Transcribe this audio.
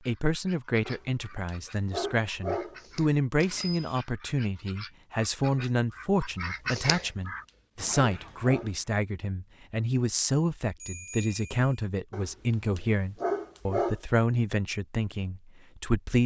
A person of greater enterprise than discretion, who in embracing an opportunity has formed an unfortunate attachment. The sight greatly staggered him, and he was so affected that his account of it was incoherent. For the throne he ventured thinking 'twould please